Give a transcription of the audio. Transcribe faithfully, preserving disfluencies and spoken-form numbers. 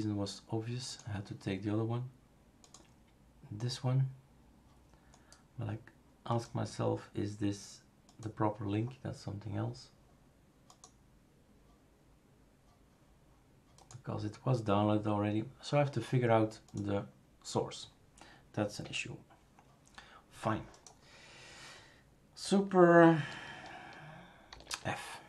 The reason was obvious. I had to take the other one, this one, but I ask myself, is this the proper link? That's something else, because it was downloaded already, so I have to figure out the source. That's an issue. Fine. Super F.